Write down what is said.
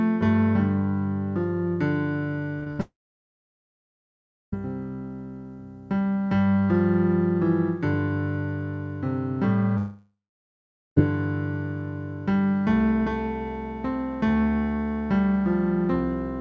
(no speech)